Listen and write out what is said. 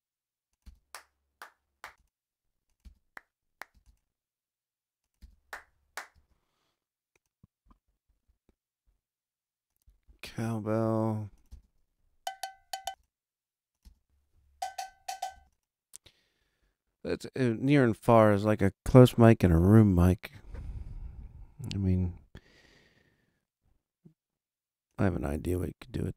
Cowbell. It's near and far is like a close mic and a room mic. I mean, I have an idea what you could do with